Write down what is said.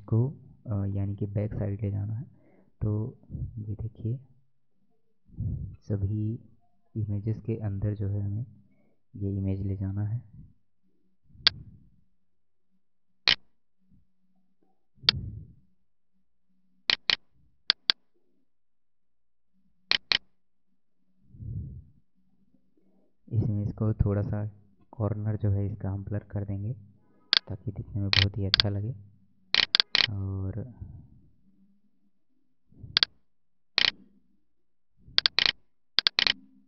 को यानी कि बैक साइड ले जाना है। तो ये देखिए सभी इमेजेस के अंदर जो है हमें ये इमेज ले जाना है। इस इमेज को थोड़ा सा कॉर्नर जो है इसका हम ब्लर कर देंगे ताकि दिखने में बहुत ही अच्छा लगे। और